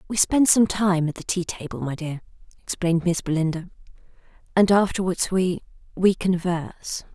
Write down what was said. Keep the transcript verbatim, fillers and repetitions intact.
"We spend some time at the tea table, my dear," explained Miss Belinda, "and afterwards we... we converse."